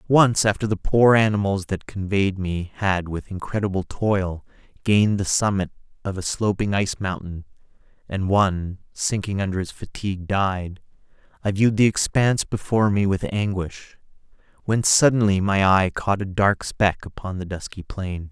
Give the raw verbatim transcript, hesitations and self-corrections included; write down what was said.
Once, after the poor animals that conveyed me had, with incredible toil, gained the summit of a sloping ice mountain, and one, sinking under his fatigue, died, I viewed the expanse before me with anguish, when suddenly my eye caught a dark speck upon the dusky plain.